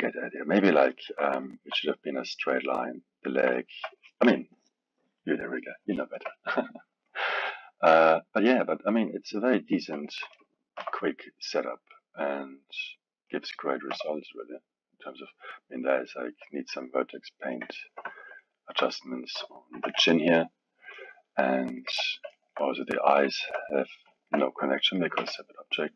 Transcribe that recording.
get the idea. Maybe like it should have been a straight line. The leg. I mean, you're the rigger. You know better. But I mean, it's a very decent, quick setup and gives great results really in terms of. I mean, there's like need some vertex paint adjustments on the chin here, and also the eyes have no connection because separate object.